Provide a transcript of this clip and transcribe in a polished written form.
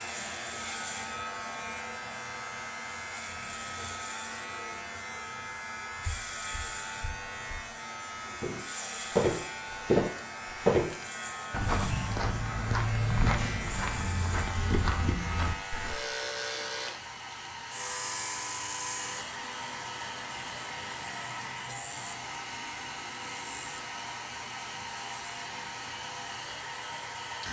(no speech)